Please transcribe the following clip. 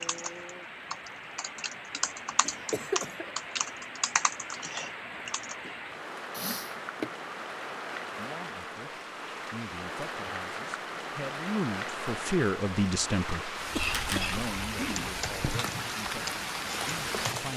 Had removed for fear of the distemper.